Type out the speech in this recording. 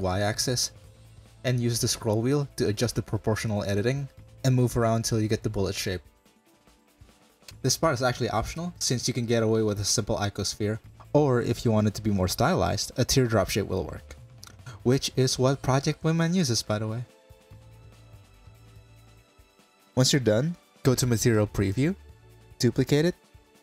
Y-axis and use the scroll wheel to adjust the proportional editing and move around until you get the bullet shape. This part is actually optional since you can get away with a simple icosphere, or if you want it to be more stylized, a teardrop shape will work. Which is what Project Wingman uses, by the way. Once you're done, go to Material Preview, duplicate it,